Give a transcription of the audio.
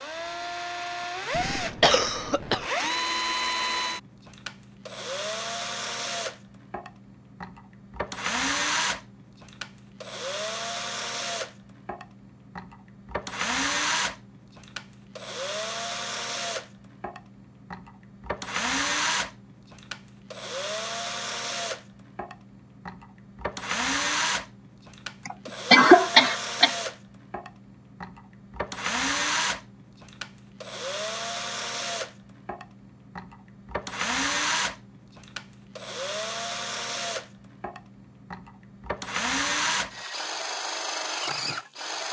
(no speech)